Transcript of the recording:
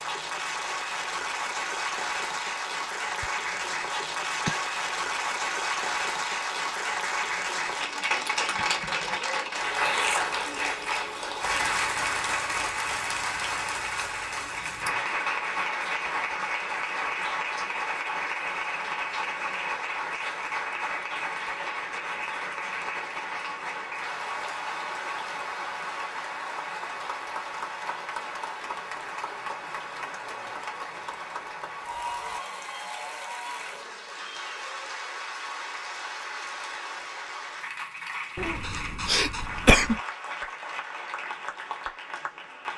(no speech)